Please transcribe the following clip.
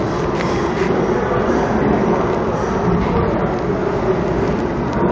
(no speech)